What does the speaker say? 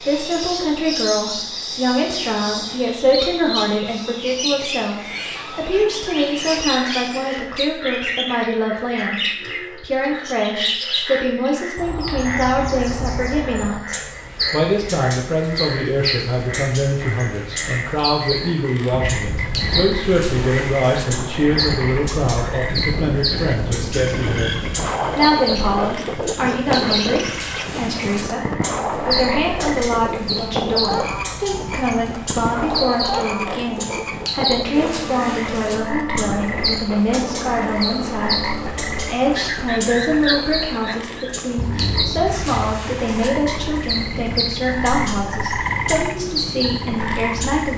This simple country girl, young and strong, yet so tender-hearted and forgetful of self, appears to me sometimes like one of the clear brooks of my beloved land, pure and fresh, slipping noiselessly between flowered banks of forget-me-nots. By this time the presence of the airship had become known to hundreds, and crowds were eagerly watching it. So swiftly did it rise that the cheers of the little crowd of Mr. Fenwick's friends were scarcely heard. "Now then, Paula, are you not hungry?" asked Teresa, with her hand on the lock of the kitchen door. This convent, long before our story begins, had been transformed into a lovely dwelling with an immense garden on one side, edged by a dozen little brick houses that seemed so small that they made us children think of certain doll houses that we used to see in the Paris magazines.